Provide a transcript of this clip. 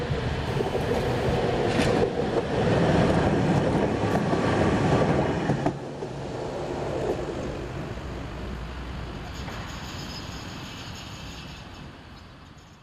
(no speech)